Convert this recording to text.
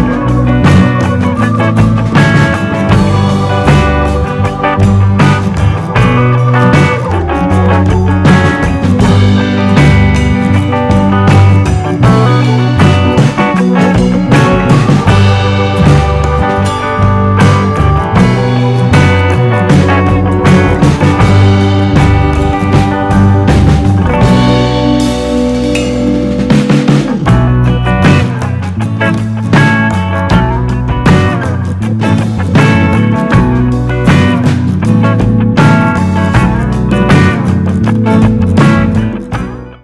(no speech)